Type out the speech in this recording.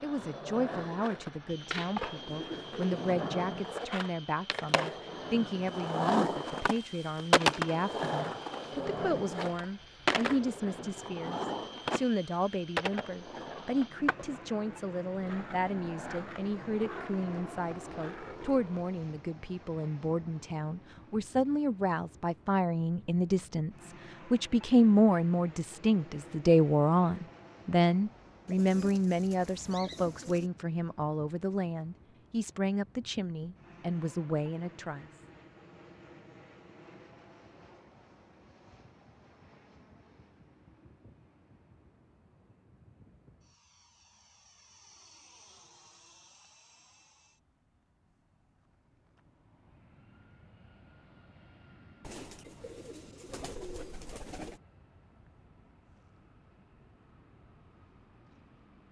It was a joyful hour to the good town people when the red jackets turned their backs on them, thinking every moment that the Patriot army would be after them. But the quilt was warm, and he dismissed his fears. Soon the doll baby whimpered, but he creaked his joints a little, and that amused it, and he heard it cooing inside his coat. Toward morning, the good people in Bordentown were suddenly aroused by firing in the distance, which became more and more distinct as the day wore on. Then, remembering many other small folks waiting for him all over the land, he sprang up the chimney and was away in a trice.